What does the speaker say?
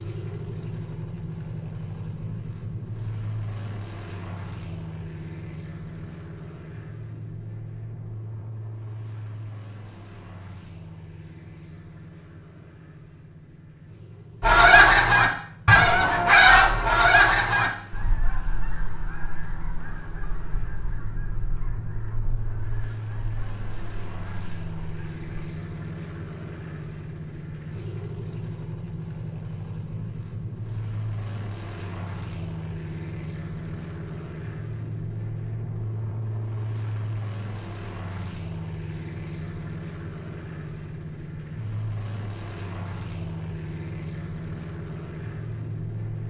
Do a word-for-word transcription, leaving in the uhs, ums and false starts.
(no speech)